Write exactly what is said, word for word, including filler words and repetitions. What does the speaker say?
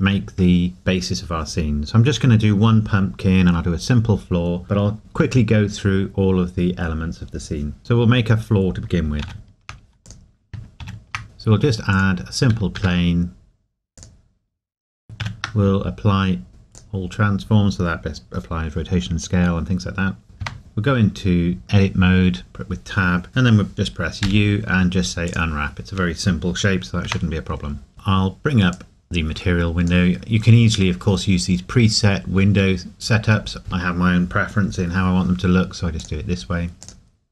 make the basis of our scene. So I'm just going to do one pumpkin and I'll do a simple floor, but I'll quickly go through all of the elements of the scene. So we'll make a floor to begin with. So we'll just add a simple plane. We'll apply all transforms, so that best applies rotation and scale and things like that. We'll go into edit mode with tab, and then we'll just press U and just say unwrap. It's a very simple shape, so that shouldn't be a problem. I'll bring up the material window. You can easily, of course, use these preset window setups. I have my own preference in how I want them to look, so I just do it this way.